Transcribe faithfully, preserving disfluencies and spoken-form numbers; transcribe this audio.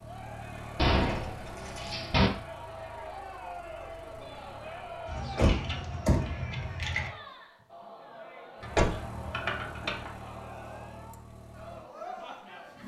(no speech)